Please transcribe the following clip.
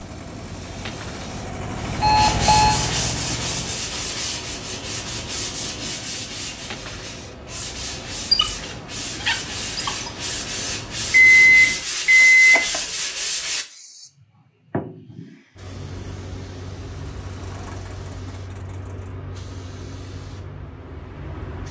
(no speech)